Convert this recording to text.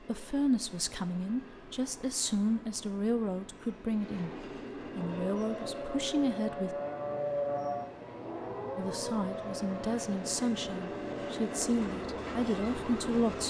A furnace was coming in just as soon as the railroad could bring it in, and the railroad was pushing ahead with the other side was in dazzling sunshine. She had seen that, added off into lots.